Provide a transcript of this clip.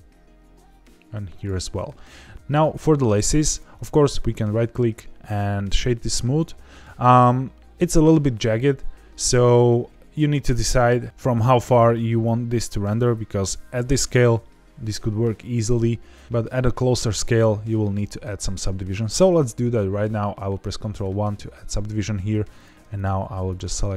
and here as well. Now for the laces, of course, we can right click and shade this smooth. It's a little bit jagged, so you need to decide from how far you want this to render, because at this scale this could work easily, but at a closer scale you will need to add some subdivision. So let's do that right now. I will press Ctrl 1 to add subdivision here, and now I will just select